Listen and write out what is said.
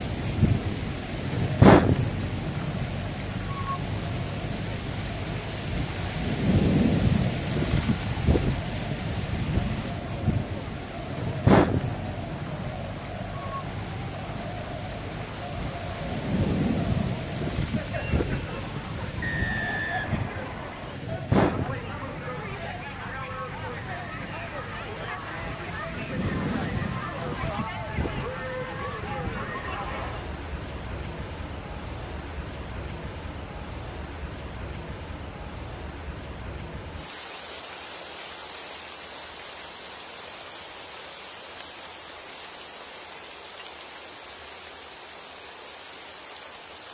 (no speech)